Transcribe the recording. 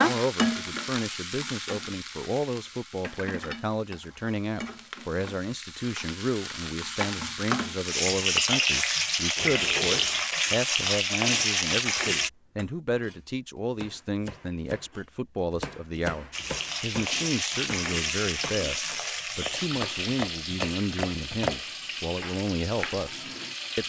Moreover, it would furnish a business opening for all those football players our colleges are turning out. For as our institution grew and we established branches of it all over the country, we should, of course, ask to have managers in every state. And who better to teach all these things than the expert footballist of the hour? His machine certainly goes very fast, but too much wind will be the undoing of him, while it will only help us.